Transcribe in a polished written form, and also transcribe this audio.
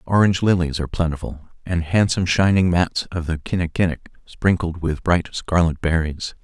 Orange lilies are plentiful, and handsome shining mats of the kinnikinnick sprinkled with bright scarlet berries.